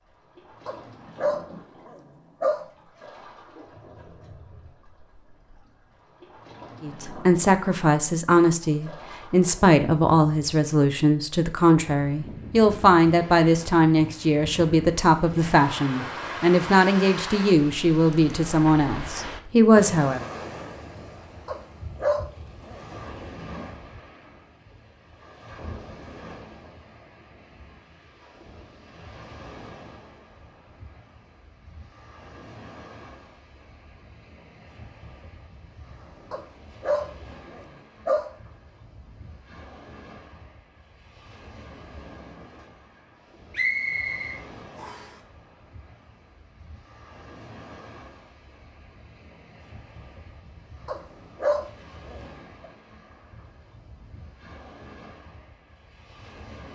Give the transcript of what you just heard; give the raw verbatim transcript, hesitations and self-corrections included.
and sacrifice his honesty, in spite of all his resolutions to the contrary. You'll find that by this time next year she'll be the top of the fashion, and if not engaged to you, she will be to someone else. He was, however,